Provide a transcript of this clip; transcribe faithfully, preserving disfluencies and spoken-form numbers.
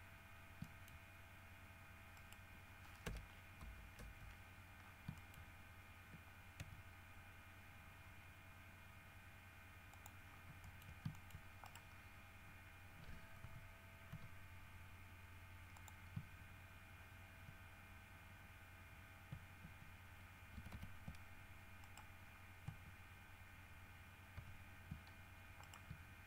(no speech)